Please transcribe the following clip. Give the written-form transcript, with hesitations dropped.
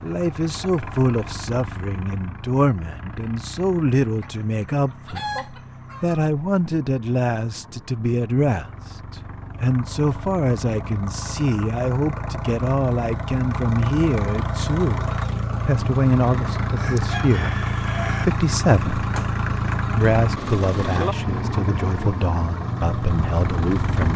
Life is so full of suffering and torment and so little to make up for that I wanted at last to be at rest. And so far as I can see, I hope to get all I can from here, too. Passed away in August of this year, 57. Raised beloved ashes till the joyful dawn, up and held aloof from